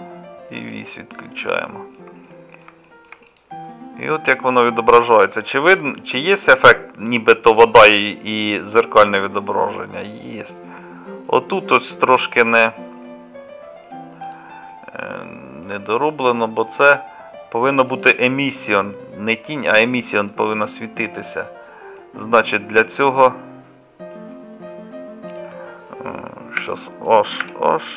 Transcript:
І вісь відключаємо. І от як воно відображається. Чи є ефект, нібито вода і зеркальне відображення? Є. Отут ось трошки не дороблено, бо це повинно бути емісіон. Не тінь, а емісіон повинно світитися. Значить, для цього... Щас, аж.